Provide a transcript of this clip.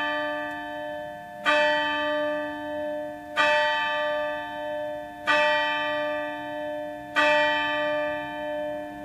(no speech)